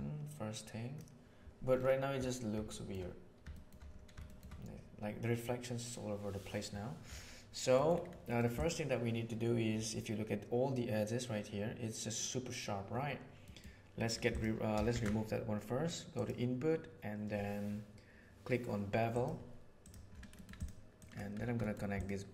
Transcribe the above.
first thing, but right now it just looks weird. Like the reflections all over the place now. So the first thing that we need to do is, if you look at all the edges right here, it's just super sharp, right? Let's remove that one first. Go to input and then click on bevel, and then I'm gonna connect this